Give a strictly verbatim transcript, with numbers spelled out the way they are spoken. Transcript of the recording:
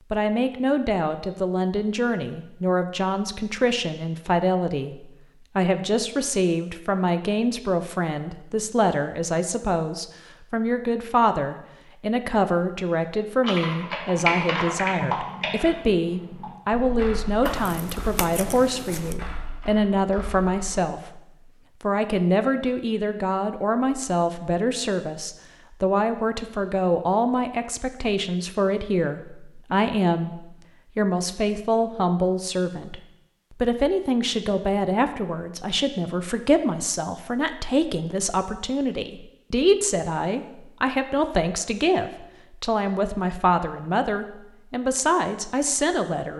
But I make no doubt of the London journey, nor of John's contrition and fidelity. I have just received from my Gainsborough friend this letter, as I suppose, from your good father, in a cover directed for me, as I had desired. If it be, I will lose no time to provide a horse for you, and another for myself. For I can never do either God or myself better service, though I were to forego all my expectations for it here. I am your most faithful, humble servant. But if anything should go bad afterwards, I should never forgive myself for not taking this opportunity. Indeed, said I, I have no thanks to give, till I am with my father and mother, and besides, I sent a letter